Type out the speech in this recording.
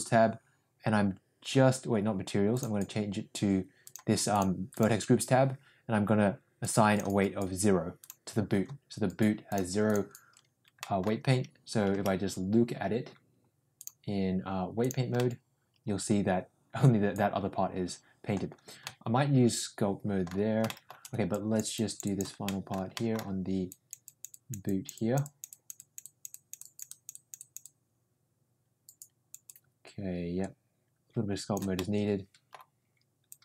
tab, and I'm just, wait, not materials, I'm going to change it to this vertex groups tab, and I'm going to assign a weight of 0 to the boot. So the boot has 0 weight paint. So if I just look at it in weight paint mode, you'll see that only that other part is painted. I might use sculpt mode there. Okay, but let's just do this final part here on the boot here. Okay, yep, a little bit of sculpt mode is needed.